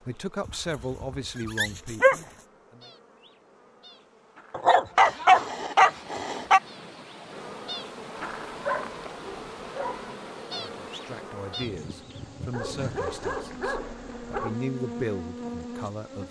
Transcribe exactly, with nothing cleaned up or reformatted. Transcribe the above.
They took up several obviously wrong people. Abstract ideas from the circumstances, but we knew the build and colour of